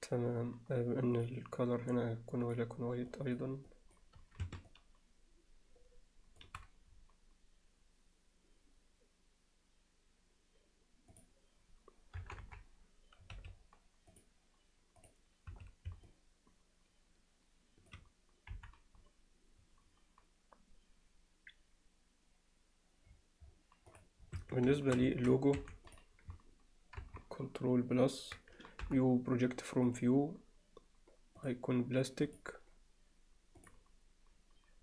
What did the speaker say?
تمام. ان الكولر هنا يكون وليكن وايت ايضا. بالنسبة للوجو كنترول بلس يو بروجكت فروم فيو هيكون بلاستيك